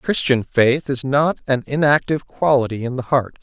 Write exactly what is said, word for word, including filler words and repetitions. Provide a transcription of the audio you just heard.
Christian faith is not an inactive quality in the heart.